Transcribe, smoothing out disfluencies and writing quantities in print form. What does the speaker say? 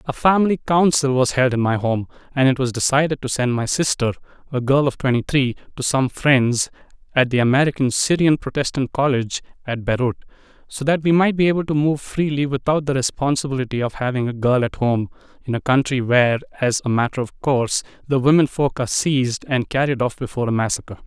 A family council was held in my home, and it was decided to send my sister, a girl of 23, to some friends at the American Syrian Protestant College at Beirut, so that we might be able to move freely without the responsibility of having a girl at home in a country where, as a matter of course, the women folk are seized and carried off before a massacre.